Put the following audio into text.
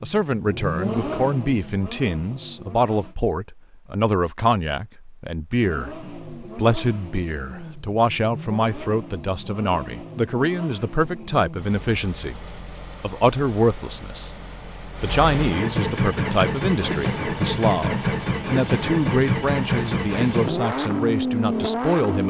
A servant returned with corned beef in tins, a bottle of port, another of cognac, and beer. Blessed beer, to wash out from my throat the dust of an army. The Korean is the perfect type of inefficiency, of utter worthlessness. The Chinese is the perfect type of industry, the Slav, and that the two great branches of the Anglo-Saxon race do not despoil him